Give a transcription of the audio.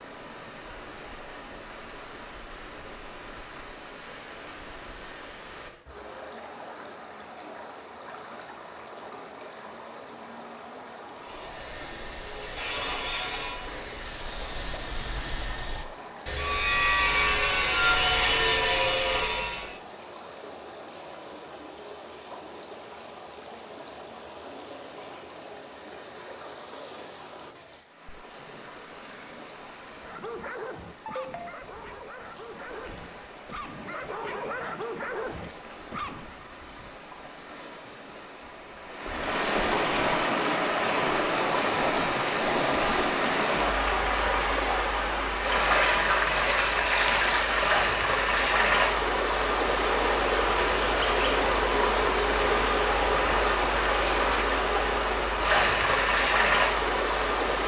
(no speech)